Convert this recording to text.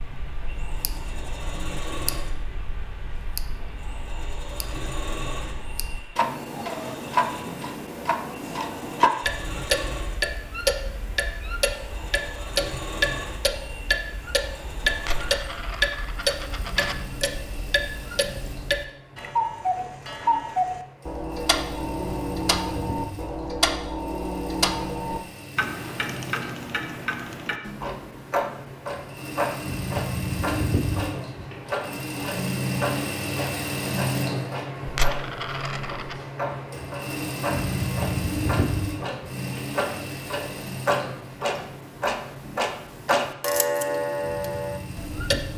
(no speech)